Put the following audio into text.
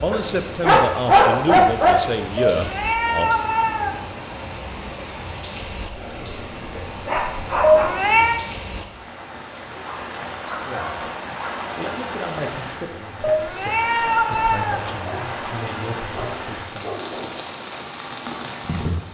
On a September afternoon of the same year, Could I make a simple text sing with play much in to make your parents do stuff?